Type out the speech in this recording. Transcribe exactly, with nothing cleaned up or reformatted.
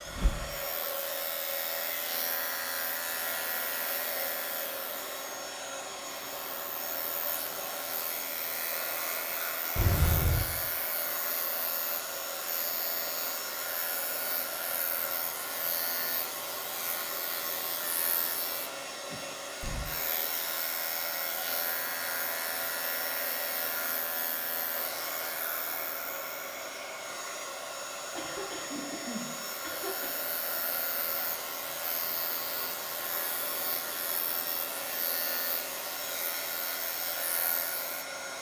(no speech)